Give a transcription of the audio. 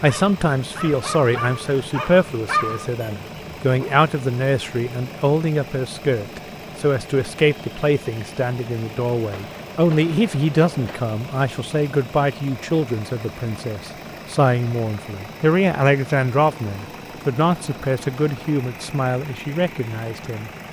I sometimes feel sorry I'm so superfluous here, said Anna, going out of the nursery and holding up her skirt so as to escape the plaything standing in the doorway. Only if he doesn't come, I shall say goodbye to you children, said the princess, sighing mournfully. Maria Alexandrovna could not suppress a good-humoured smile as she recognized him.